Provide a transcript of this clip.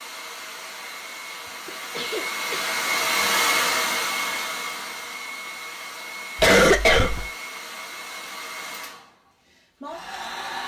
(no speech)